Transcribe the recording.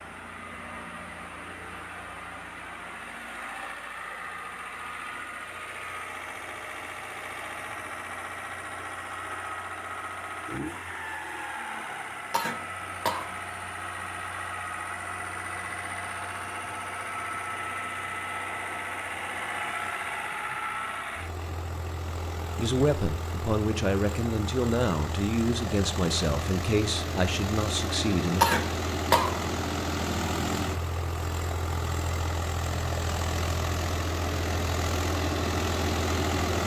Is a weapon upon which I reckoned until now to use against myself in case I should not succeed in the